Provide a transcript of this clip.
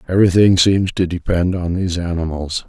Everything seems to depend on these animals.